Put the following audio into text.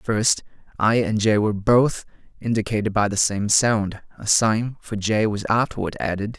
First, I and J were both indicated by the same sound. A sign for J was afterward added.